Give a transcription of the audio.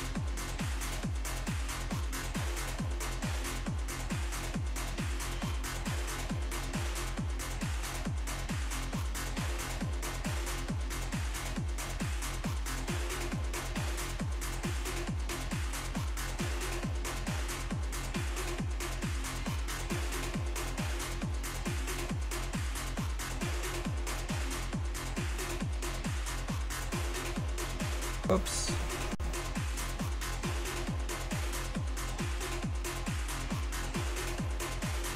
Oops.